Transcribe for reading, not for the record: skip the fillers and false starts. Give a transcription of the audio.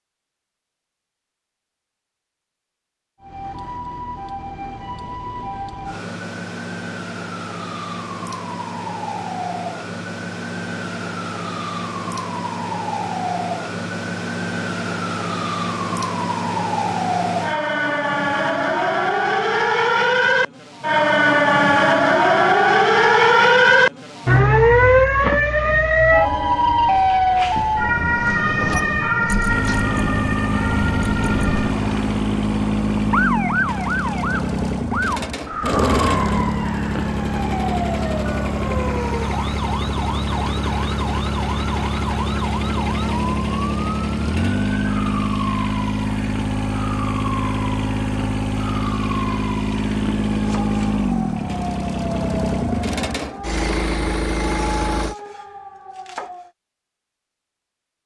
(no speech)